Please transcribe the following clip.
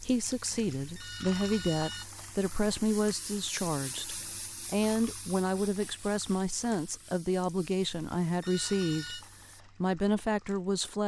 He succeeded. The heavy debt that oppressed me was discharged, and when I would have expressed my sense of the obligation I had received, my benefactor was fled.